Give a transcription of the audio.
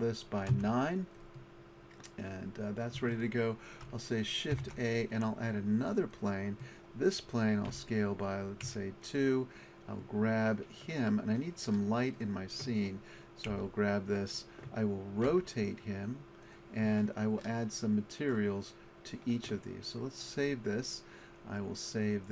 this by 9. And that's ready to go. I'll say Shift A and I'll add another plane. This plane I'll scale by, let's say, 2. I'll grab him, and I need some light in my scene, so I'll grab this. I will rotate him, and I will add some materials to each of these. So let's save this. I will save